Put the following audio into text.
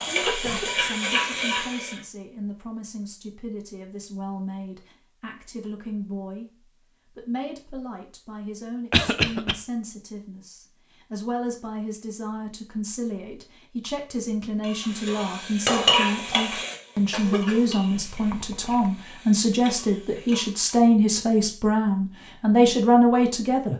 Some bitter complacency in the promising stupidity of this well-made, active-looking boy, but made polite by his own extreme sensitiveness, as well as by his desire to conciliate. He checked his inclination to laugh and said quietly, mentioned her views on this point to Tom, and suggested that he should stain his face brown, and they should run away together.